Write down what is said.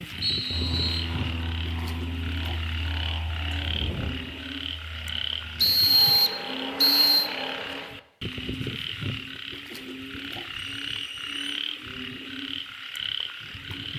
(no speech)